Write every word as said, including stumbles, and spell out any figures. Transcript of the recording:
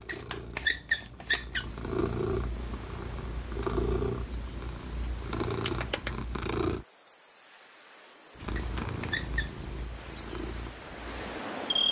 (no speech)